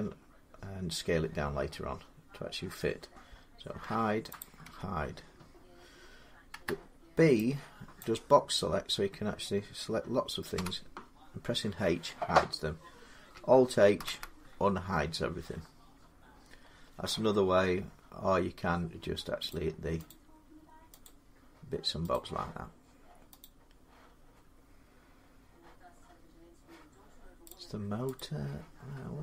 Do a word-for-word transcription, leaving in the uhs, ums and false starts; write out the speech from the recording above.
and scale it down later on to actually fit. So hide, hide. But B does box select, so you can actually select lots of things, and pressing H hides them. Alt H unhides everything. That's another way, or you can just actually hit the bits and bobs like that. It's the motor.